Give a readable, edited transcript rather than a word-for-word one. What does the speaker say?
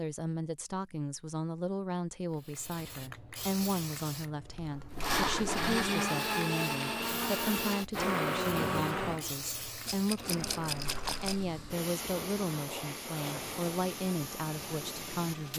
mother's unmended stockings was on the little round table beside her, and one was on her left hand, which she supposed herself to be mending, but from time to time she made long pauses, and looked in the fire, and yet there was but little motion of flame or light in it out of which to conjure